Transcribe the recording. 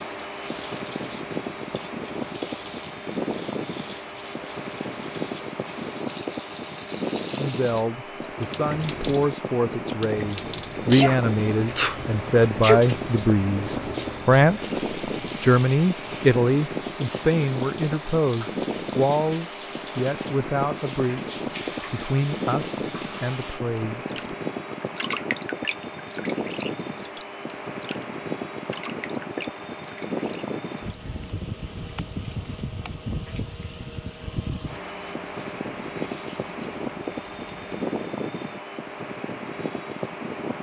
Unveiled, the sun pours forth its rays, reanimated and fed by the breeze. France, Germany, Italy, and Spain were interposed, walls yet without a breach, between us and the plagues.